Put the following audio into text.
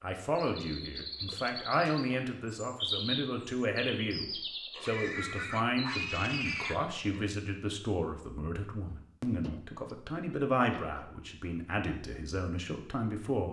I followed you here. In fact, I only entered this office a minute or two ahead of you. So it was to find the diamond cross you visited the store of the murdered woman and took off a tiny bit of eyebrow which had been added to his own a short time before.